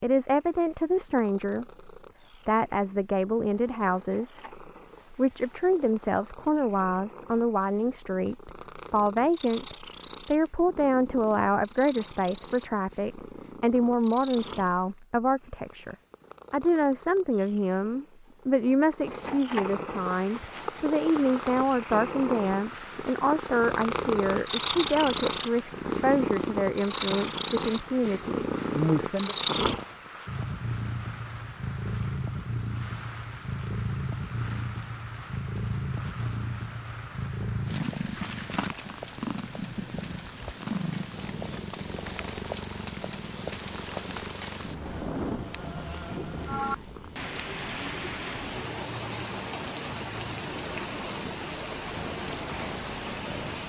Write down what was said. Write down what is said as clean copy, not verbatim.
It is evident to the stranger that as the gable-ended houses, which obtrude themselves cornerwise on the widening street, fall vacant, they are pulled down to allow of greater space for traffic and a more modern style of architecture. I do know something of him, but you must excuse me this time, for the evenings now are dark and damp, and Arthur, I fear, is too delicate to risk exposure to their influence with impunity.